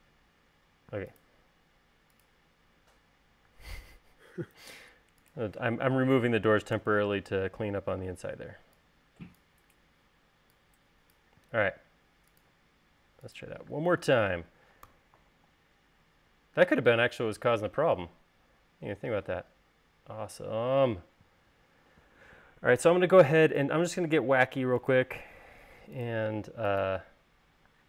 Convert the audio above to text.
Okay. I'm removing the doors temporarily to clean up on the inside there. All right. Let's try that one more time. That could have been actually what was causing the problem. You know, think about that. Awesome. All right, so I'm going to go ahead and I'm just going to get wacky real quick and